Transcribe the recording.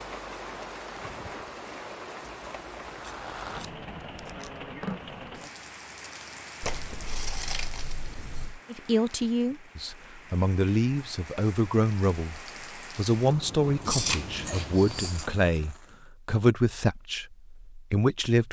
Ill to you? Among the leaves of overgrown rubble was a one-story cottage of wood and clay, covered with thatch, in which lived